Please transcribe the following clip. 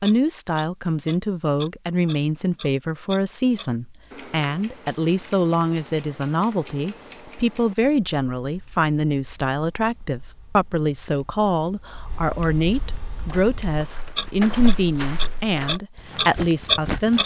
A new style comes into vogue and remains in favor for a season, and, at least so long as it is a novelty, people very generally find the new style attractive. Properly so called are ornate, grotesque, inconvenient, and, at least ostensibly,